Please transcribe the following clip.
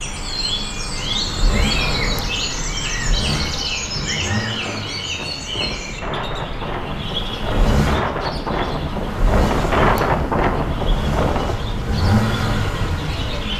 (no speech)